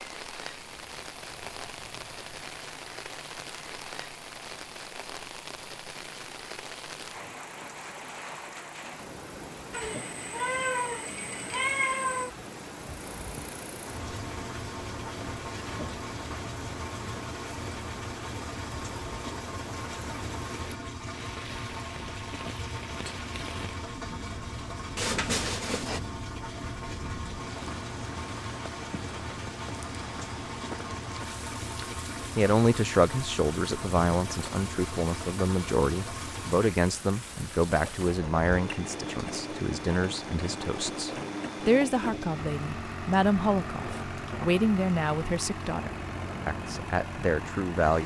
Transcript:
He had only to shrug his shoulders at the violence and untruthfulness of the majority, vote against them, and go back to his admiring constituents, to his dinners and his toasts. There is the Kharkov lady, Madame Holokhov, waiting there now with her sick daughter. Acts at their true value.